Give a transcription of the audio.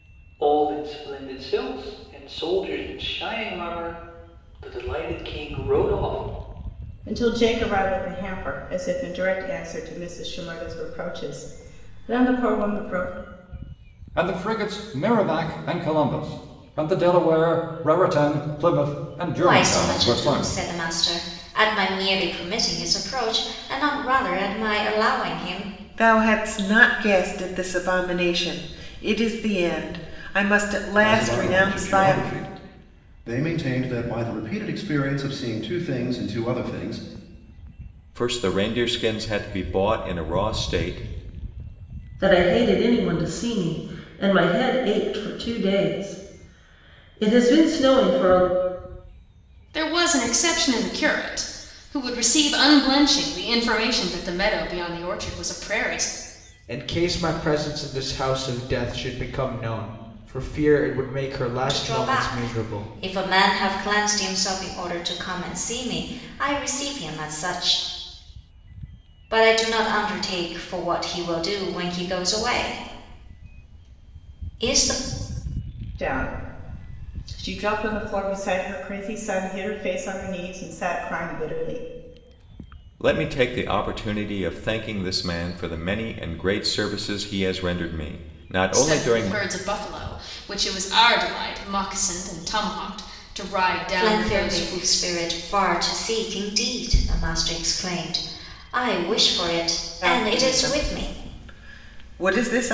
All in splendid silks, and soldiers in shining armor, the delighted king rode off. Until Jake arrived with a hamper, as if in direct answer to Mrs. Shimerda's reproaches. Then the poor woman wrote, "And the frigates Merrimac and Columbus, and the Delaware, Raritan, Plymouth, and Germantown were sunk." "Why so much ado," said the master, "at my merely permitting his approach, and not rather at my allowing him?" "Thou hadst not guessed at this abomination. It is the end. I must at last renounce thy..." They maintained that by the repeated experience of seeing two things and two other things, first the reindeer skins had to be bought in a raw state, that I hated anyone to see me, and my head ached for 2 days. It has been snowing for There was an exception in the curate, who would receive unblenching the information that the meadow beyond the orchard was a prairie. In case my presence in this house of death should become known, for fear it would make her last moments miserable. If a man have cleansed himself in order to come and see me, I receive him as such. But I do not undertake for what he will do when he goes away. Is the... Down. She dropped on the floor beside her crazy son, hid her face on her knees, and sat crying bitterly. Let me take the opportunity of thanking this man for the many and great services he has rendered me. Not only during herds of buffalo, which it was our delight, moccasined and tomahawked, to ride down with spirit far to seek, indeed, the master exclaimed. I wish for it, and it is with me. What is this